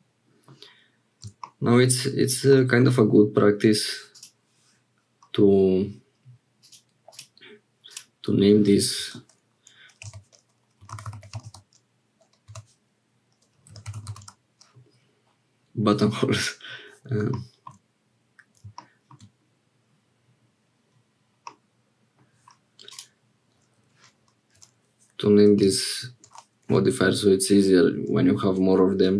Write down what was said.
Now it's kind of a good practice to name this buttonholes. To name this modifier so it's easier when you have more of them.